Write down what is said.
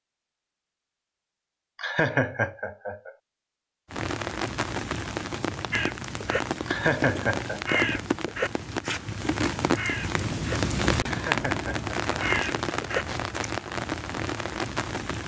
(no speech)